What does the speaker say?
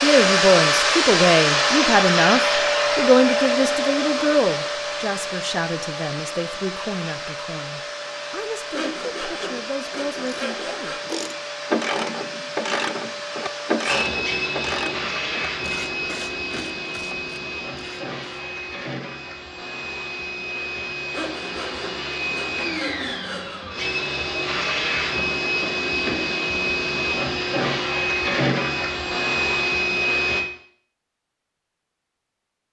Here, you boys, keep away. You've had enough. We're going to give this to the little girl, Jasper shouted to them as they threw coin after coin. I must get a good picture of those girls making cake.